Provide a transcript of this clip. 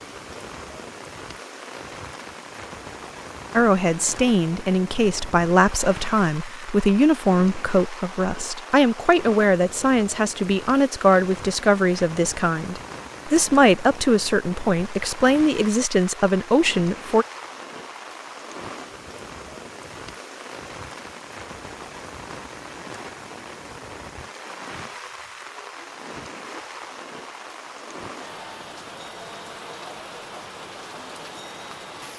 Arrowhead stained and encased by lapse of time, with a uniform coat of rust. I am quite aware that science has to be on its guard with discoveries of this kind. This might, up to a certain point, explain the existence of an ocean for